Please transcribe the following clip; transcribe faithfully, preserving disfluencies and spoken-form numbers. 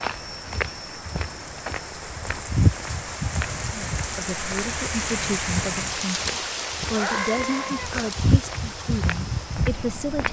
Yes, a bit political institution doesn't shrink you, for if it does not encourage peaceful freedom, it facilitates